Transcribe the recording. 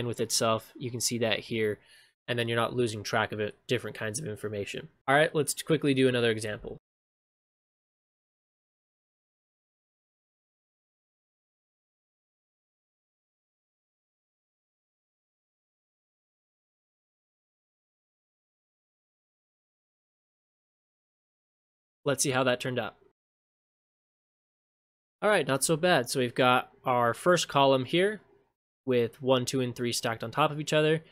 with itself. You can see that here, and then you're not losing track of it, different kinds of information. All right, let's quickly do another example. Let's see how that turned out. All right, not so bad. So we've got our first column here with 1, 2, and 3 stacked on top of each other.